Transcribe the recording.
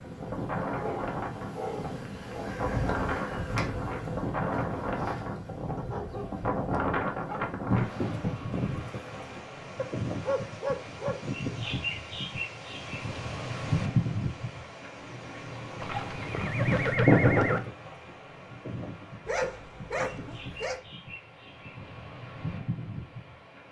(no speech)